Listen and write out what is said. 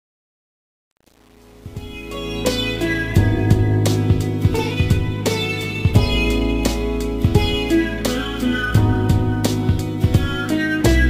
(no speech)